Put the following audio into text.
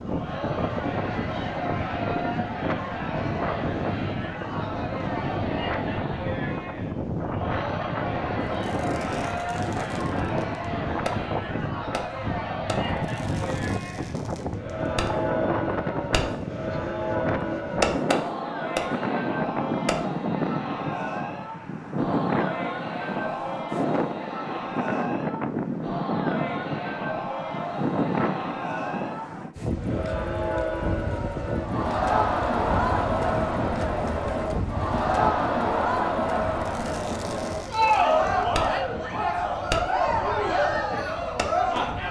(no speech)